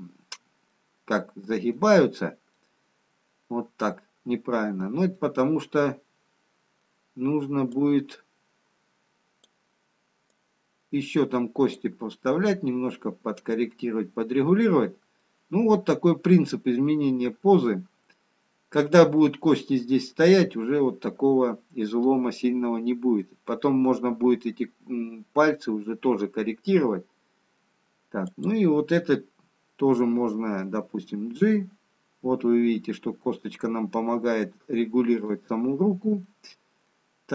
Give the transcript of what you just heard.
как загибаются. Вот так, неправильно. Но это потому что нужно будет еще там кости поставлять, немножко подкорректировать, подрегулировать. Ну вот такой принцип изменения позы. Когда будут кости здесь стоять, уже вот такого излома сильного не будет. Потом можно будет эти пальцы уже тоже корректировать. Так, ну и вот это тоже можно, допустим, G. Вот вы видите, что косточка нам помогает регулировать саму руку.